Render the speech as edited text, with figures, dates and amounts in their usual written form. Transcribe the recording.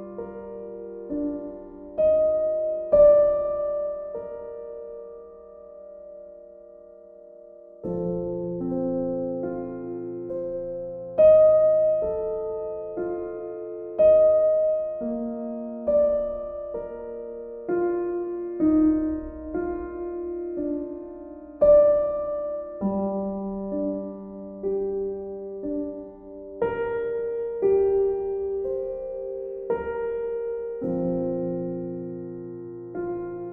(no speech)